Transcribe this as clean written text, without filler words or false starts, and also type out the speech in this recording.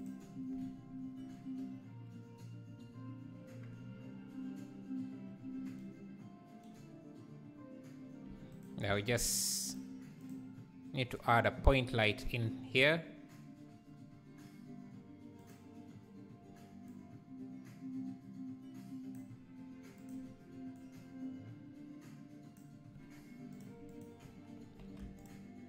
Now we just need to add a point light in here.